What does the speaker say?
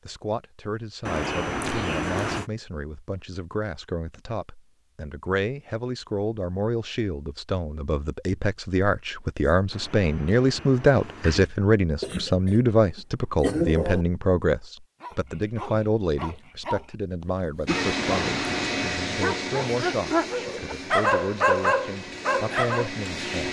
The squat, turreted sides held a between a mass of masonry with bunches of grass growing at the top, and a gray, heavily scrolled armorial shield of stone above the apex of the arch, with the arms of Spain nearly smoothed out, as if in readiness for some new device typical of the impending progress. But the dignified old lady, respected and admired by the first father, was still more shocked, because it heard the words they were exchanging, not by emotion in his hand,